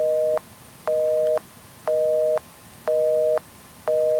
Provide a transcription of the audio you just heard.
(no speech)